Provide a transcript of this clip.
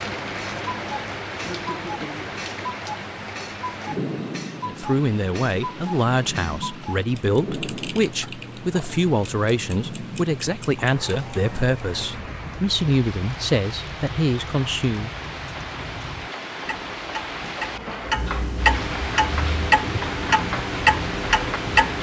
threw in their way a large house, ready built, which, with a few alterations, would exactly answer their purpose. Mr. Newbegin says that he is consumed.